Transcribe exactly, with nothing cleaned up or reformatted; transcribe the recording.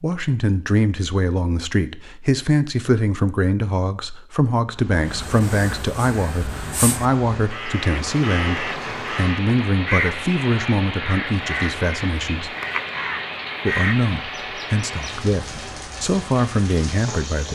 Washington dreamed his way along the street, his fancy flitting from grain to hogs, from hogs to banks, from banks to Eyewater, from Eyewater to Tennessee land, and lingering but a feverish moment upon each of these fascinations. The unknown, and stopped there. So far from being hampered by